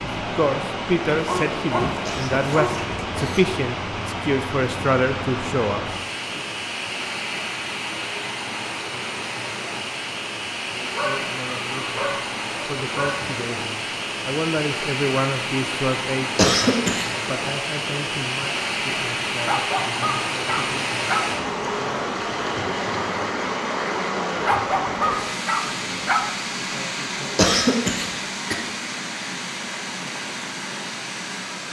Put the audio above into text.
Of course, Peter said he would, and that was sufficient excuse for Strutter to show up. For the talk today, I wonder if every one of these was a but I have anything much to